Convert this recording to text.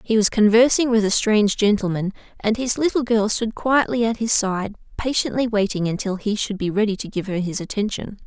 He was conversing with a strange gentleman, and his little girl stood quietly at his side, patiently waiting until he should be ready to give her his attention.